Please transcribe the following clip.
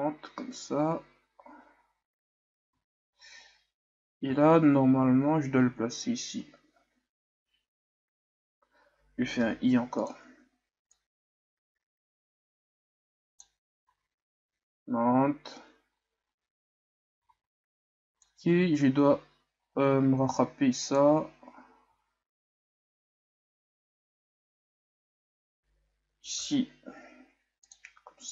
comme ça. Et là, normalement, je dois le placer ici. Je fais un I encore. Nantes. Ok, je dois me rattraper ça. Ici.